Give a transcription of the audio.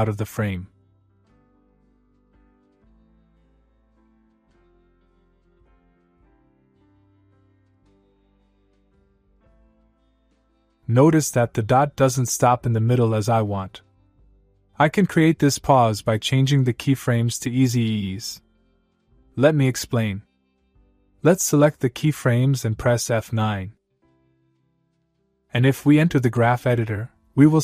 out of the frame. Notice that the dot doesn't stop in the middle as I want. I can create this pause by changing the keyframes to easy ease. Let me explain. Let's select the keyframes and press F9. And if we enter the graph editor, we will